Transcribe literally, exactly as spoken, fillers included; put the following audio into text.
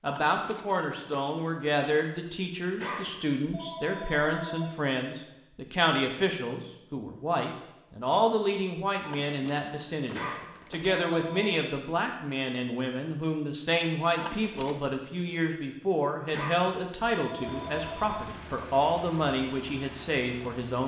About the cornerstone were gathered the teachers, the students, their parents and friends, the county officials, who were white, and all the leading white men in that vicinity, together with many of the black men and women whom the same white people but a few years before had held a title to as property for all the money which he had saved for his own